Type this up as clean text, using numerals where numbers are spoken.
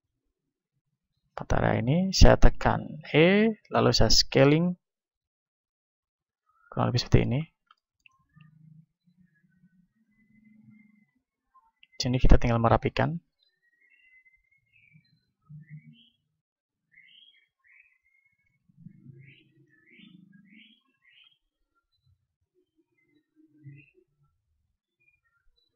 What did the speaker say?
Pada ini saya tekan E, lalu saya scaling kurang lebih seperti ini. Sini kita tinggal merapikan.